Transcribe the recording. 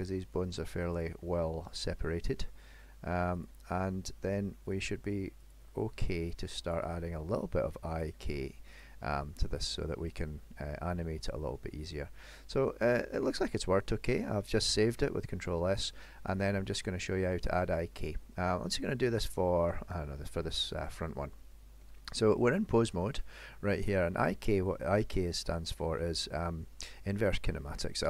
because these bones are fairly well separated, and then we should be okay to start adding a little bit of IK to this so that we can animate it a little bit easier. So it looks like it's worked okay. I've just saved it with Control S, and then I'm just going to show you how to add IK. I'm just going to do this for, I don't know, for this front one. So we're in pose mode right here, and IK, what IK stands for is inverse kinematics.